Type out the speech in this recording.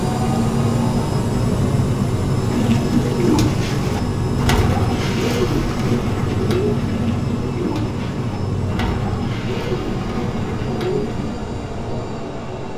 (no speech)